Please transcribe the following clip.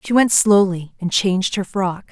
She went slowly and changed her frock.